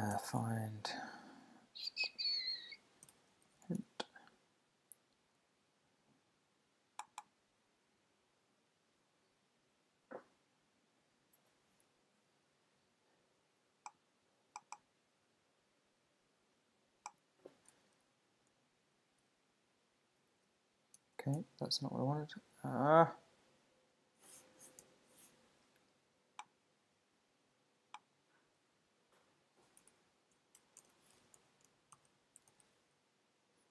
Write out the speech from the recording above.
find hint. Okay, that's not what I wanted.